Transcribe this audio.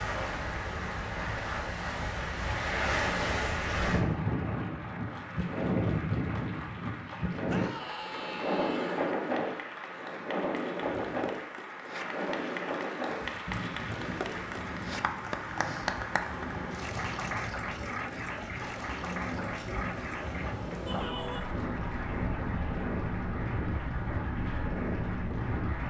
(no speech)